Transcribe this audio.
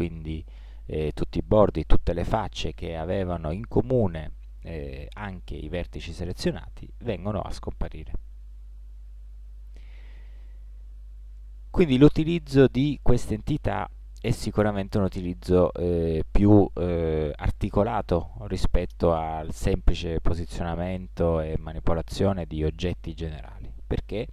quindi tutti i bordi, tutte le facce che avevano in comune anche i vertici selezionati, vengono a scomparire. Quindi l'utilizzo di queste entità è sicuramente un utilizzo più articolato rispetto al semplice posizionamento e manipolazione di oggetti generali, perché